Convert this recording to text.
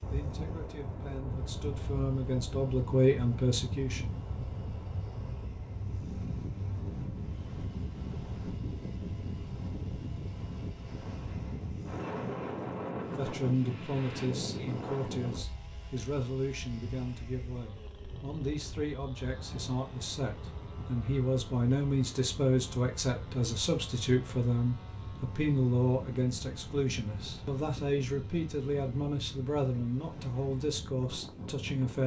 The integrity of Penn had stood firm against obloquy and persecution. Veteran diplomatists and courtiers, his resolution began to give way. On these three objects his heart was set, and he was by no means disposed to accept as a substitute for them a penal law against exclusionists. Of that age repeatedly admonished the brethren not to hold discourse touching affairs